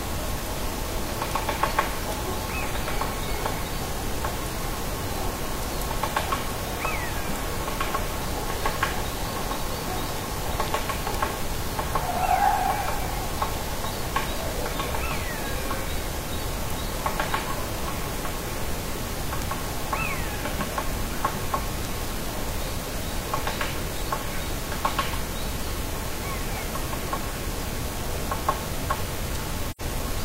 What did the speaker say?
(no speech)